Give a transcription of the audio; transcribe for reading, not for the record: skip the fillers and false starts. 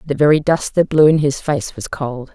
The very dust that blew in his face was cold.